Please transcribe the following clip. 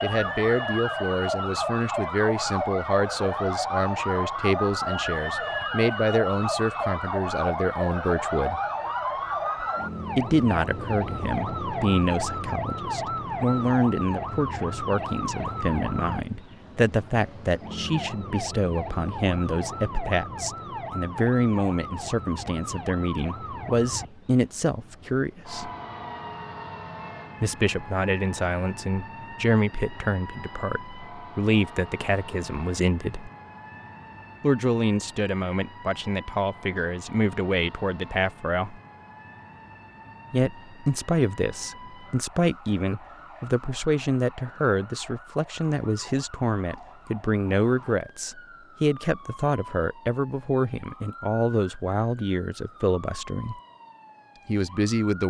It had bare deal floors and was furnished with very simple hard sofas, armchairs, tables, and chairs, made by their own serf carpenters out of their own birch wood. It did not occur to him, being no psychologist, nor learned in the tortuous workings of the feminine mind, that the fact that she should bestow upon him those epithets in the very moment and circumstance of their meeting was in itself curious. Miss Bishop nodded in silence, and Jeremy Pitt turned to depart, relieved that the catechism was ended. Lord Julian stood a moment, watching the tall figure as it moved away toward the taffrail. Yet, in spite of this, in spite even of the persuasion that to her this reflection that was his torment could bring no regrets, he had kept the thought of her ever before him in all those wild years of filibustering. He was busy with the